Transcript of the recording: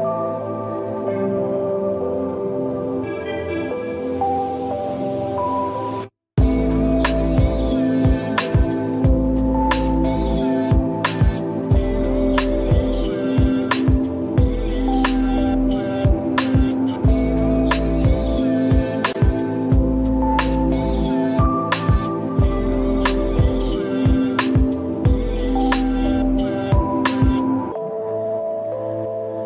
(no speech)